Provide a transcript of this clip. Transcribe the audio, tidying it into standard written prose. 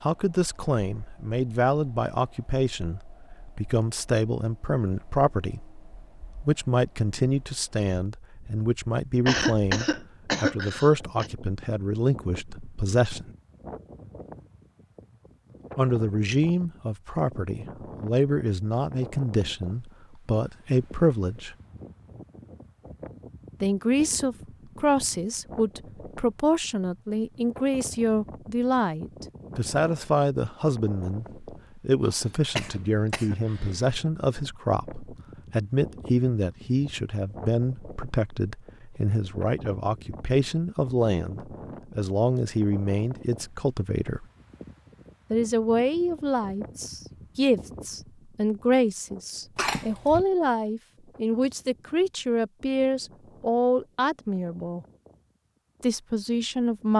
How could this claim, made valid by occupation, become stable and permanent property, which might continue to stand and which might be reclaimed after the first occupant had relinquished possession? Under the regime of property, labor is not a condition, but a privilege. The increase of crosses would proportionately increase your delight. To satisfy the husbandman, it was sufficient to guarantee him possession of his crop, admit even that he should have been protected in his right of occupation of land as long as he remained its cultivator. There is a way of lights, gifts, and graces, a holy life in which the creature appears all admirable. Disposition of mind.